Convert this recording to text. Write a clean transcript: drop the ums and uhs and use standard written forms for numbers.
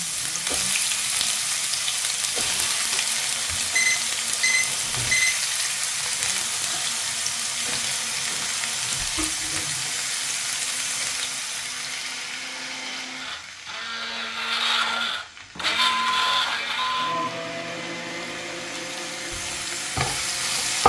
(no speech)